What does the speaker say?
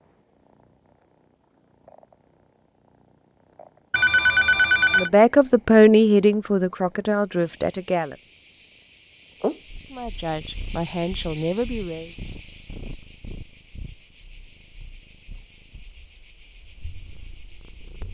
The back of the pony heading for the crocodile drift at a gallop. Oh, my judge, my hand shall never be raised.